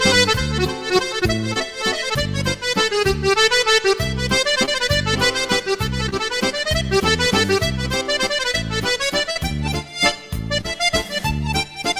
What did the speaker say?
(no speech)